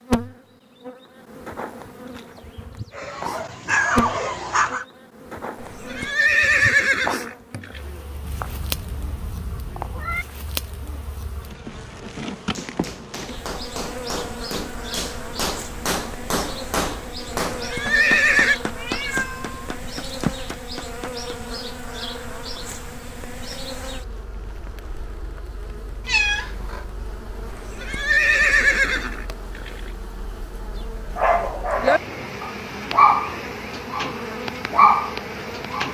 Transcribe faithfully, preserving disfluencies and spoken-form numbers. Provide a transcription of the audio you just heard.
(no speech)